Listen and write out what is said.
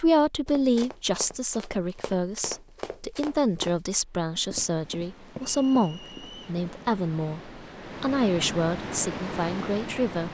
If we are to believe Justus of Carrickfergus, the inventor of this branch of surgery was a monk named Avonmore, an Irish word signifying great river.